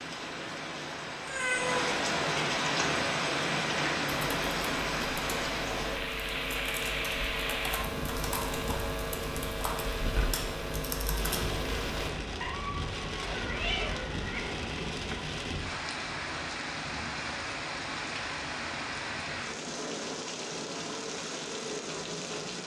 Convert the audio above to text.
(no speech)